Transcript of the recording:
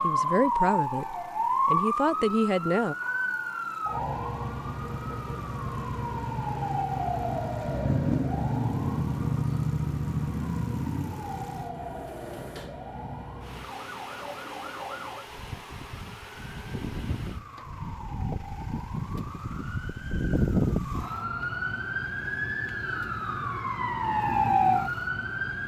He was very proud of it, and he thought that he had now